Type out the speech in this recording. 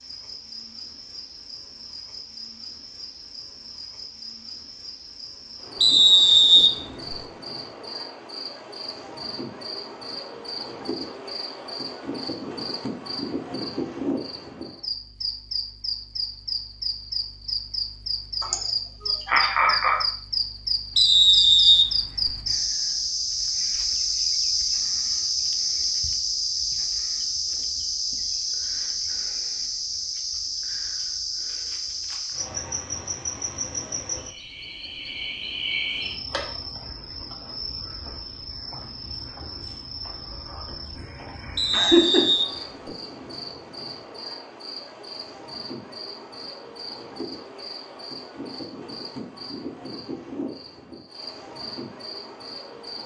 (no speech)